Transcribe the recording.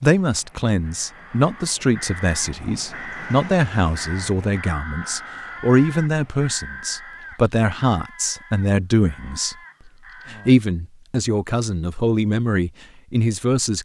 They must cleanse not the streets of their cities, not their houses or their garments, or even their persons, but their hearts and their doings. Even as your cousin of holy memory, in his verses